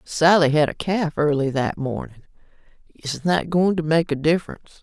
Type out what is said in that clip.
Sally had a calf early that morning. Isn't that going to make a difference?